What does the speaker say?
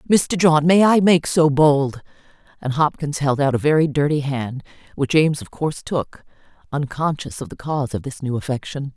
"Mr. John, may I make so bold?" And Hopkins held out a very dirty hand, which James of course took, unconscious of the cause of this new affection.